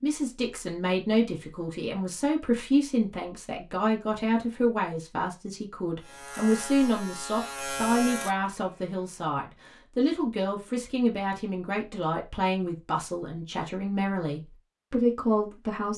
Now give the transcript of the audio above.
Mrs. Dixon made no difficulty and was so profuse in thanks that Guy got out of her way as fast as he could and was soon on the soft, shiny grass of the hillside, the little girl frisking about him in great delight, playing with Bustle and chattering merrily. What do they call the house